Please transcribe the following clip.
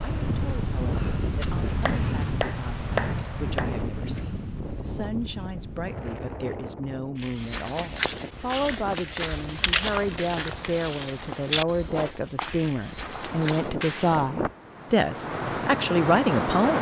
I am told, however, that on other planets, which I have never seen, the sun shines brightly, but there is no moon at all. Followed by the German, he hurried down the stairway to the lower deck of the steamer and went to the side. Des, actually writing a poem.